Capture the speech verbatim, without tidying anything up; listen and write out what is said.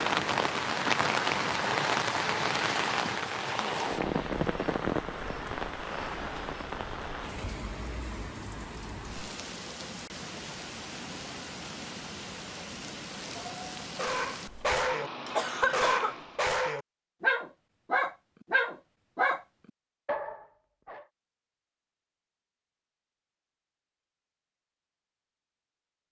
(no speech)